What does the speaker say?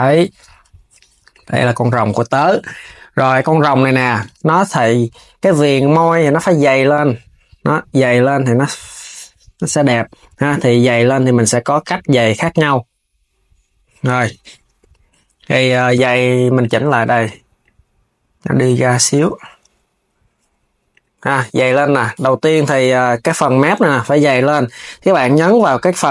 Đấy, đây là con rồng của tớ. Rồi con rồng này nè, nó thì cái viền môi thì nó phải dày lên, nó dày lên thì nó sẽ đẹp ha. Thì dày lên thì mình sẽ có cách dày khác nhau. Rồi thì dày mình chỉnh lại đây, nó đi ra xíu. Dày lên nè. Đầu tiên thì cái phần mép này nè phải dày lên. Các bạn nhấn vào cái phần